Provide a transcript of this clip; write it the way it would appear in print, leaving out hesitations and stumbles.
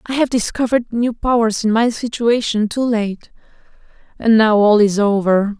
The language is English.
I have discovered new powers in my situation too late. And now all is over.